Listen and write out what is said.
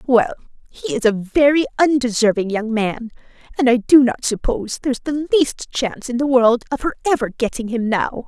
Well, he is a very undeserving young man, and I do not suppose there's the least chance in the world of her ever getting him now.